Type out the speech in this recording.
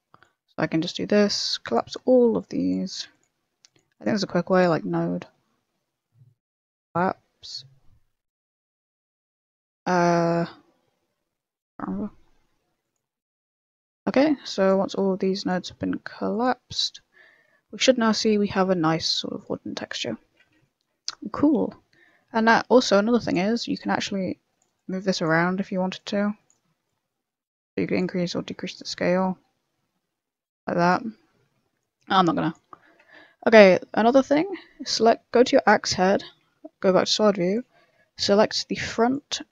So I can just do this, collapse all of these. I think there's a quick way, like node. Collapse. Okay, so once all of these nodes have been collapsed, we should now see we have a nice sort of wooden texture. Cool. And also another thing is you can actually move this around if you wanted to. So you can increase or decrease the scale like that. I'm not gonna. Okay, another thing, go to your axe head, go back to solid view, select the front